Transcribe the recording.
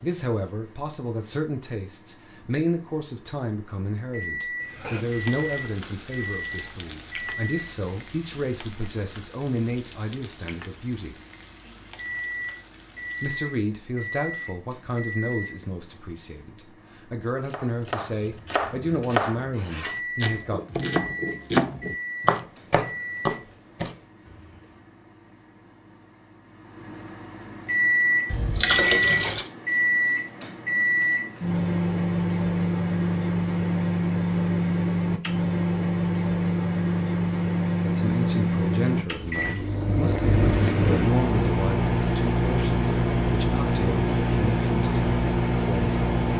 It is, however, possible that certain tastes may in the course of time become inherited, though there is no evidence in favor of this belief, and if so, each race would possess its own innate ideal standard of beauty. Mr. Reed feels doubtful what kind of nose is most appreciated. A girl has been heard to say, "I do not want to marry him, he has got..." That's an ancient progenitor of man. Musty animals were normally divided into two portions, which afterwards became fused together, called